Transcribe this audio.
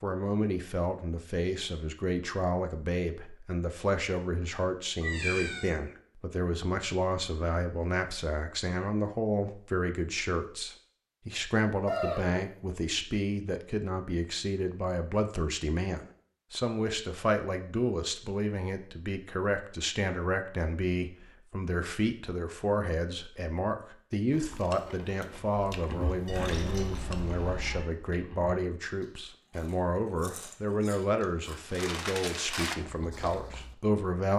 For a moment he felt in the face of his great trial like a babe, and the flesh over his heart seemed very thin. But there was much loss of valuable knapsacks, and on the whole, very good shirts. He scrambled up the bank with a speed that could not be exceeded by a bloodthirsty man. Some wished to fight like duelists, believing it to be correct to stand erect and be, from their feet to their foreheads, a mark. The youth thought the damp fog of early morning moved from the rush of a great body of troops, and moreover, there were no letters of faded gold speaking from the colors. Over